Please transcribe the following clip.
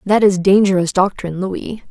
That is dangerous doctrine, Louis.